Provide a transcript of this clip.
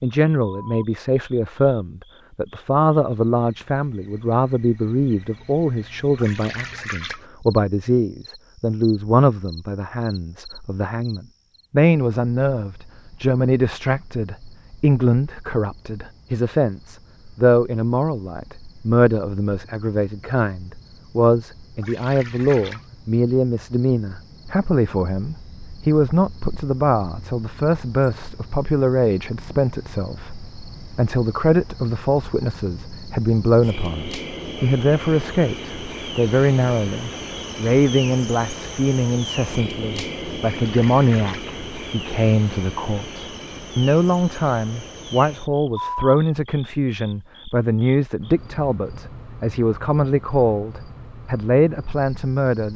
In general, it may be safely affirmed that the father of a large family would rather be bereaved of all his children by accident or by disease than lose one of them by the hands of the hangman. Spain was unnerved, Germany distracted, England corrupted. His offense, though in a moral light murder of the most aggravated kind, was, in the eye of the law, merely a misdemeanor. Happily for him, he was not put to the bar till the first burst of popular rage had spent itself, until the credit of the false witnesses had been blown upon. He had therefore escaped, though very narrowly. Raving and blaspheming incessantly, like a demoniac, he came to the court. In no long time, Whitehall was thrown into confusion by the news that Dick Talbot, as he was commonly called, had laid a plan to murder